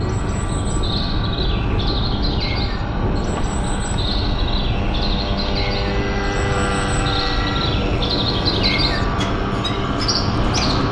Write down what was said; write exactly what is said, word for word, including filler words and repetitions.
(no speech)